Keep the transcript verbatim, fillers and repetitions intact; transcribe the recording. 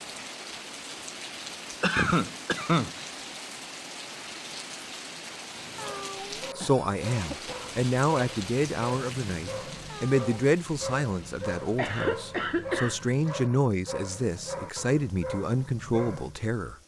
So I am, and now at the dead hour of the night, amid the dreadful silence of that old house, so strange a noise as this excited me to uncontrollable terror.